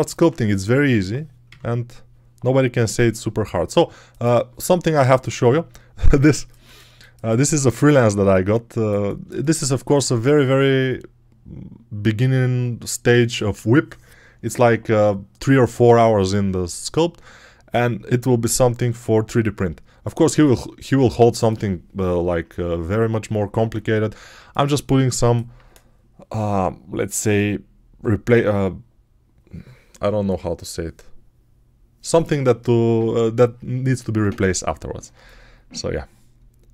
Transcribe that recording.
Sculpting, it's very easy and nobody can say it's super hard. So something I have to show you. This is a freelance that I got. This is of course a very beginning stage of whip. It's like 3 or 4 hours in the sculpt, and it will be something for 3D print. Of course he will hold something like very much more complicated. I'm just putting some let's say I don't know how to say it. Something that needs to be replaced afterwards. So yeah.